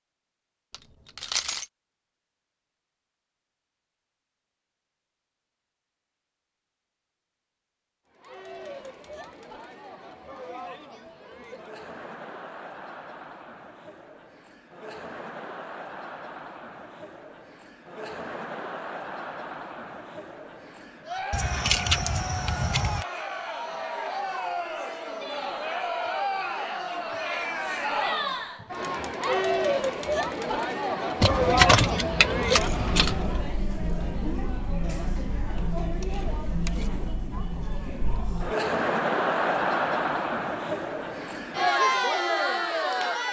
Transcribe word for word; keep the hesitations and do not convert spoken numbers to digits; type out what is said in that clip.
(no speech)